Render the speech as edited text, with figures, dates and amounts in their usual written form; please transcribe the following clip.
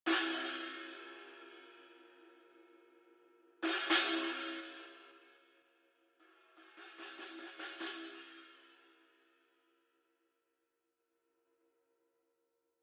(no speech)